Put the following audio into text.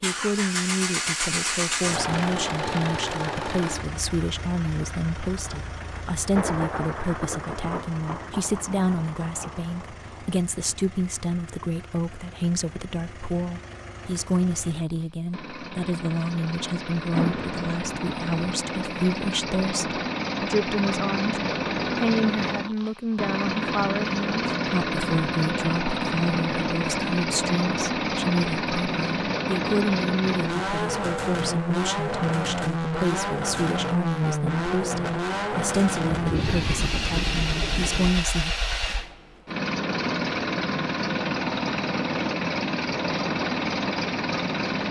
The accordingly immediately put his whole force in motion to march toward the place where the Swedish army was then posted, ostensibly for the purpose of attacking them. She sits down on the grassy bank, against the stooping stem of the great oak that hangs over the dark pool. He is going to see Hetty again. That is the longing which has been growing for the last 3 hours to a feverish thirst. Drooped in his arms, hanging her head and looking down on her flowery hands. Not before a great drop had fallen over those colored streams. She knew that quite well. He accordingly immediately put his whole force in motion to march toward the place where the Swedish army was then posted, ostensibly for the purpose of attacking them. He is going to see her.